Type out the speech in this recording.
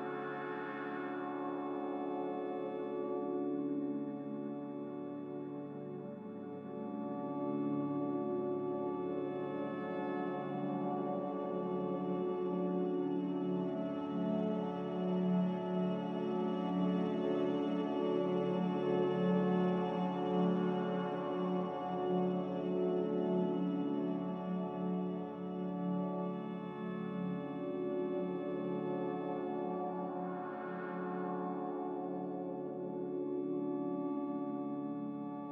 (no speech)